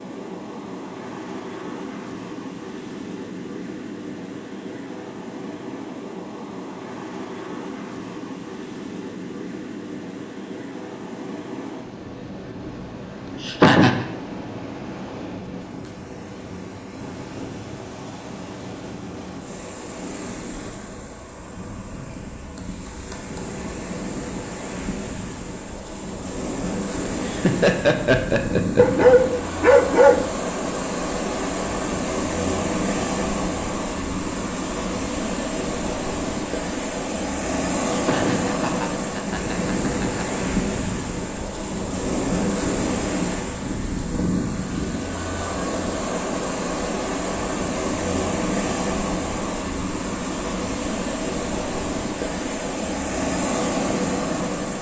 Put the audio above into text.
(no speech)